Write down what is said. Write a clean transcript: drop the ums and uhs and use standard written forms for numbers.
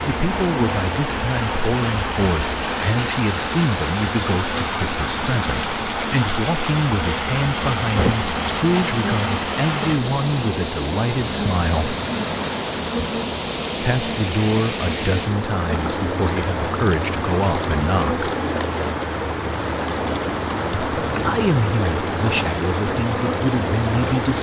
The people were by this time pouring forth, as he had seen them with the ghostly Christmas present, and walking with his hands behind him, Scrooge regarded every one with a delighted smile. Passed the door a dozen times before he had the courage to go up and knock. "I am here. The shadow of the things that would have been may be